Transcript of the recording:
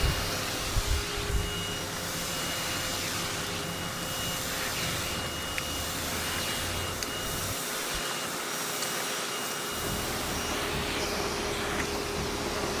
(no speech)